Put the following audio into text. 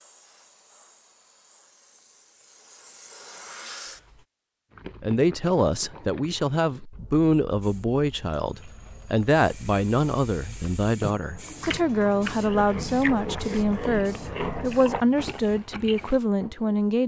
And they tell us that we shall have boon of a boy child, and that by none other than thy daughter. Which her girl had allowed so much to be inferred, it was understood to be equivalent to an engagement.